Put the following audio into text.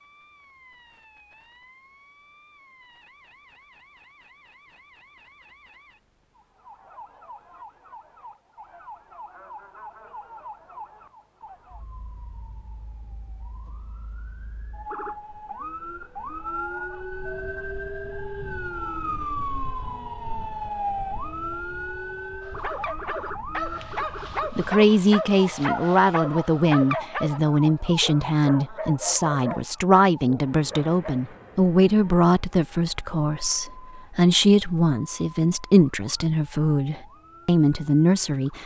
The crazy casement rattled with the wind as though an impatient hand inside were striving to burst it open. A waiter brought their first course, and she at once evinced interest in her food. Came into the nursery